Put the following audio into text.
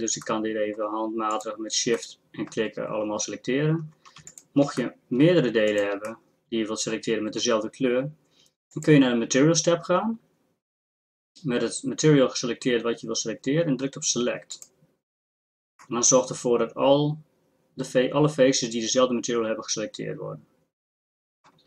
Dus ik kan dit even handmatig met shift en klikken allemaal selecteren. Mocht je meerdere delen hebben die je wilt selecteren met dezelfde kleur, dan kun je naar de Materials tab gaan. Met het material geselecteerd wat je wil selecteren en drukt op Select. En dan zorgt ervoor dat alle faces die dezelfde material hebben geselecteerd worden.